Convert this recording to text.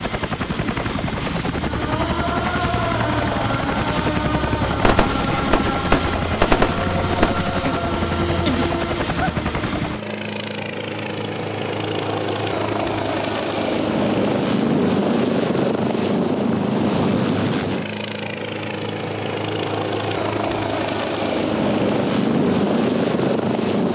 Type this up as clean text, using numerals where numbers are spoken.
(no speech)